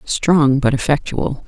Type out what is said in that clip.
strong but effectual.